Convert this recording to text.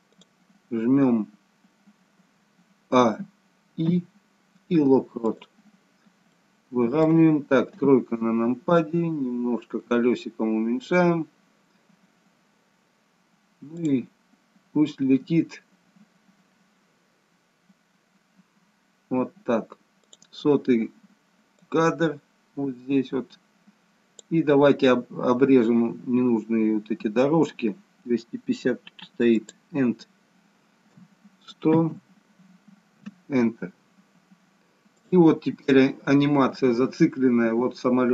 жмем А, И лок-рот. Выравниваем. Так, тройка на нампаде. Немножко колесиком уменьшаем. Ну и пусть летит вот так. 100-й кадр. Вот здесь вот. И давайте обрежем ненужные вот эти дорожки. 250 тут стоит. End 100. Enter. И вот теперь анимация зацикленная. Вот самолет.